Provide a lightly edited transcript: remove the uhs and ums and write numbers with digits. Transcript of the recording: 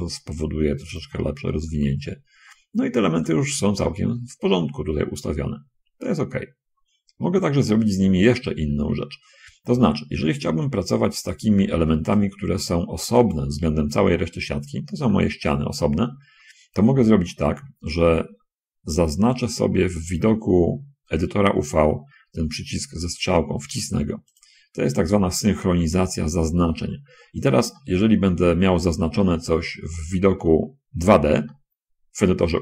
spowoduje troszeczkę lepsze rozwinięcie. No i te elementy już są całkiem w porządku tutaj ustawione. To jest ok. Mogę także zrobić z nimi jeszcze inną rzecz. To znaczy, jeżeli chciałbym pracować z takimi elementami, które są osobne względem całej reszty siatki, to są moje ściany osobne, to mogę zrobić tak, że zaznaczę sobie w widoku edytora UV ten przycisk ze strzałką, wcisnę go. To jest tak zwana synchronizacja zaznaczeń. I teraz, jeżeli będę miał zaznaczone coś w widoku 2D, w edytorze